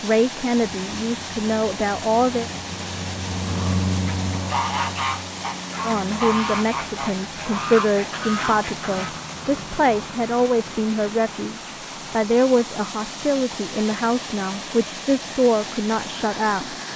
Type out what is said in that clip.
Ray Kennedy used to know about all the one whom the Mexicans considered simpatico. This place had always been her refuge, but there was a hostility in the house now which this door could not shut out.